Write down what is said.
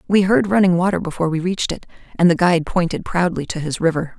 We heard running water before we reached it, and the guide pointed proudly to his river.